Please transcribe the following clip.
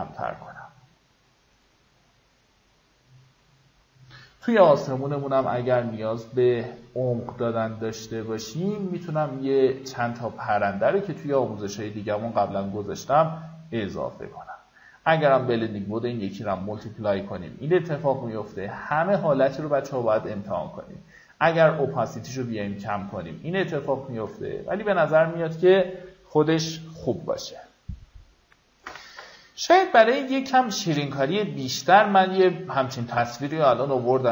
کمتر کنم. توی آسمونمونم اگر نیاز به عمق دادن داشته باشیم میتونم یه چند تا پرنده رو که توی آموزش‌های دیگه‌مون قبلا گذاشتم اضافه کنم. اگرم بلندینگ مود این یکی رو مولتیپلای کنیم این اتفاق میفته. همه حالتی رو بچه‌ها باید امتحان کنیم. اگر اوپاسیتیش رو بیایم کم کنیم این اتفاق میفته، ولی به نظر میاد که خودش خوب باشه. شاید برای یکم شیرینکاری بیشتر من یه همچین تصویری الان آوردم.